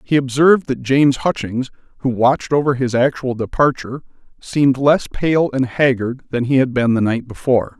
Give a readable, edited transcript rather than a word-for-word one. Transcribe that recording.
He observed that James Hutchings, who watched over his actual departure, seemed less pale and haggard than he had been the night before.